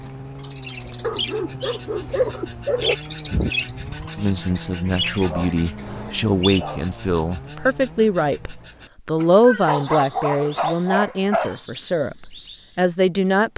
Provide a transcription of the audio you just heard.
Moonsens of natural beauty shall wake and fill. Perfectly ripe. The low vine blackberries will not answer for syrup, as they do not